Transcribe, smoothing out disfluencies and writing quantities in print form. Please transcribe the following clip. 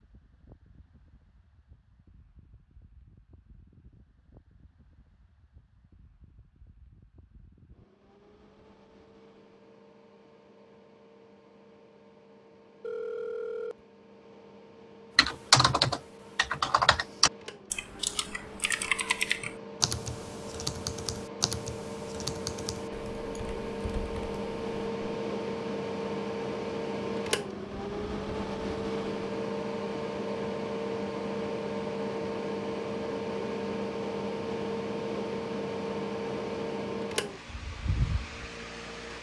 (no speech)